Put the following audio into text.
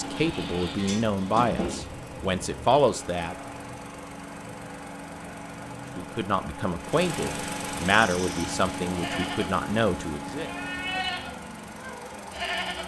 capable of being known by us, whence it follows that we could not become acquainted. Matter would be something which we could not know to exist.